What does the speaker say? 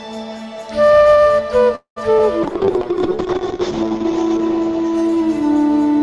(no speech)